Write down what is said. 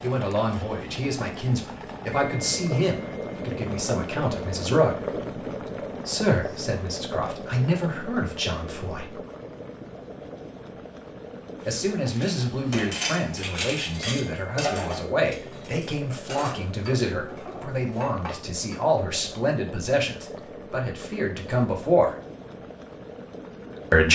He went a long voyage. He is my kinsman. If I could see him, he could give me some account of Mrs. Rugg." "Sir," said Mrs Croft, "I never heard of John Foy." As soon as Mrs. Bluebeard's friends and relations knew that her husband was away, they came flocking to visit her, for they longed to see all her splendid possessions, but had feared to come before.